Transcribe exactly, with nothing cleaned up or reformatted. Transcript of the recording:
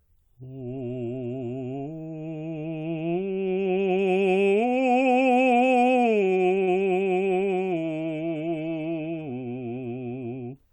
(no speech)